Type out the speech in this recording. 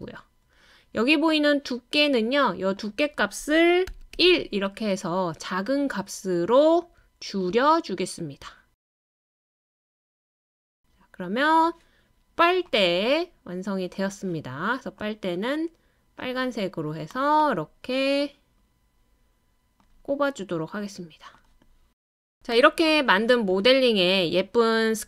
여기 보이는 두께는요, 이 두께 값을 1 이렇게 해서 작은 값으로 줄여주겠습니다. 그러면 빨대 완성이 되었습니다. 그래서 빨대는 빨간색으로 해서 이렇게 꼽아주도록 하겠습니다. 자, 이렇게 만든 모델링에 예쁜